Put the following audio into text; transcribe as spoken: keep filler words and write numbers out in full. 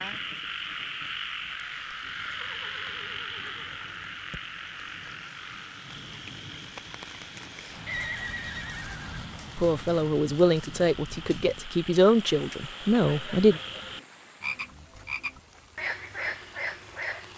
Poor fellow who was willing to take what he could get to keep his own children. No, I didn't.